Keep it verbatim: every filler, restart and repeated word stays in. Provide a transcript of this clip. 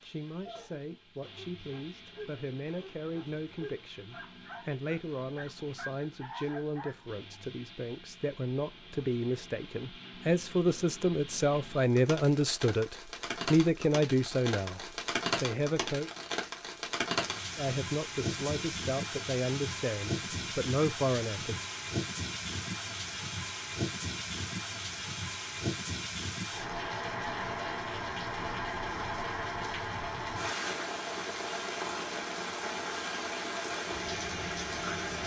She might say what she pleased, but her manner carried no conviction, and later on I saw signs of general indifference to these banks that were not to be mistaken. As for the system itself, I never understood it, neither can I do so now. They have a code I have not the slightest doubt that they understand, but no foreigner can.